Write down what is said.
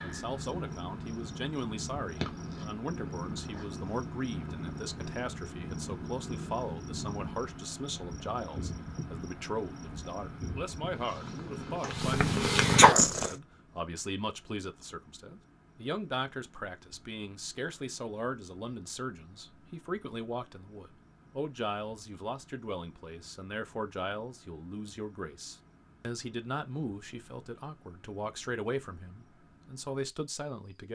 In South's own account, he was genuinely sorry. On Winterbourne's, he was the more grieved in that this catastrophe had so closely followed the somewhat harsh dismissal of Giles as the betrothed of his daughter. Bless my heart, who would have thought of finding him, obviously much pleased at the circumstance. The young doctor's practice being scarcely so large as a London surgeon's, he frequently walked in the wood. "Oh, Giles, you've lost your dwelling place, and therefore, Giles, you'll lose your grace." As he did not move, she felt it awkward to walk straight away from him, and so they stood silently together.